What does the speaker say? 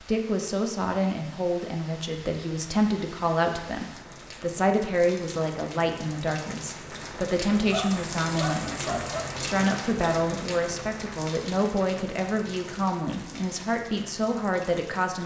Dick was so sodden and cold and wretched that he was tempted to call out to them. The sight of Harry was like a light in the darkness, but the temptation was gone in an instant. Drawn up for battle were a spectacle that no boy could ever view calmly, and his heart beat so hard that it caused him